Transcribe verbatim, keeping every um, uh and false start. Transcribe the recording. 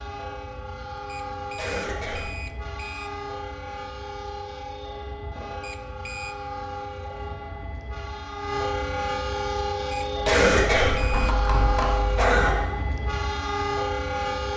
(no speech)